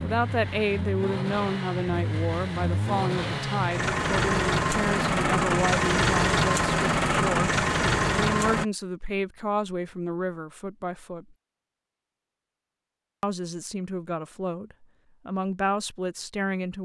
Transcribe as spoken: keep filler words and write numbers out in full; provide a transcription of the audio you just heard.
Without that aid, they would have known how the night wore by the falling of the tide, recording the returns from the ever-widening Johnny strip of shore, and the emergence of the paved causeway from the river, foot by foot. Houses that seemed to have got afloat, among bow splits staring into